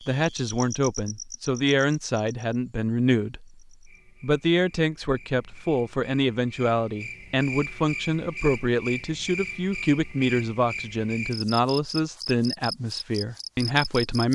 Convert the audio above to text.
The hatches weren't open, so the air inside hadn't been renewed. But the air tanks were kept full for any eventuality, and would function appropriately to shoot a few cubic meters of oxygen into the Nautilus's thin atmosphere. Halfway to my